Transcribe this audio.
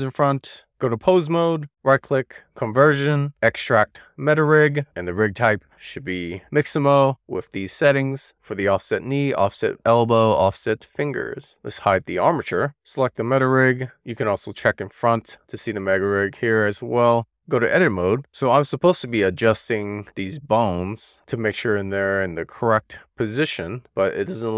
in front. Go to pose mode, right click, conversion, extract meta rig, and the rig type should be Mixamo with these settings for the offset knee, offset elbow, offset fingers. Let's hide the armature. Select the meta rig. You can also check in front to see the mega rig here as well. Go to edit mode. So I'm supposed to be adjusting these bones to make sure they're in the correct position, but it doesn't